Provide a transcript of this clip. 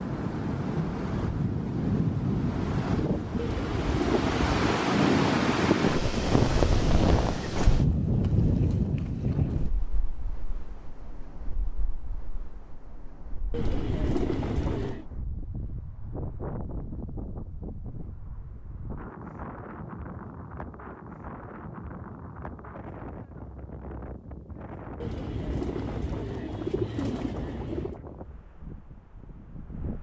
(no speech)